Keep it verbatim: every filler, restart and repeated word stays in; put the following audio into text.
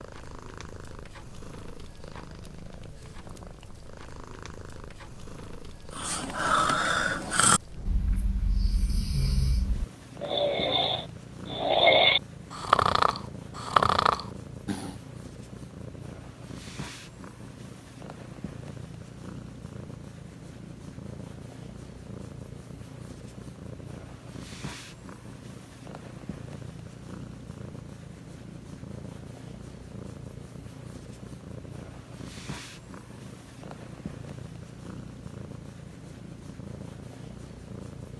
(no speech)